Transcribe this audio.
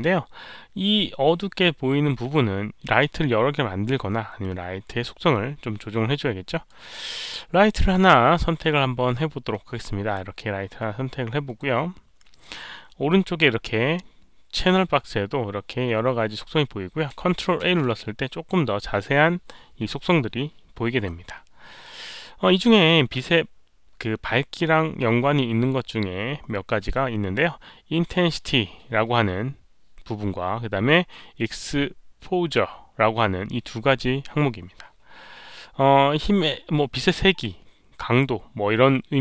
인데요. 이 어둡게 보이는 부분은 라이트를 여러 개 만들거나 아니면 라이트의 속성을 좀 조정을 해줘야겠죠. 라이트를 하나 선택을 한번 해보도록 하겠습니다. 이렇게 라이트 하나 선택을 해보고요. 오른쪽에 이렇게 채널 박스에도 이렇게 여러가지 속성이 보이고요. 컨트롤 A 눌렀을 때 조금 더 자세한 이 속성들이 보이게 됩니다. 이 중에 빛의 그 밝기랑 연관이 있는 것 중에 몇 가지가 있는데요. 인텐시티라고 하는 부분과 그 다음에 익스포저라고 하는 이 두 가지 항목입니다. 힘의 빛의 세기, 강도 이런